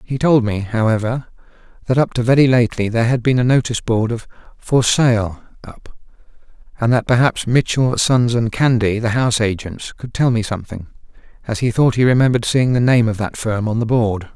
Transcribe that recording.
He told me, however, that up to very lately there had been a notice board of "For Sale" up, and that perhaps Mitchell, Sons and Candy, the house agents, could tell me something, as he thought he remembered seeing the name of that firm on the board.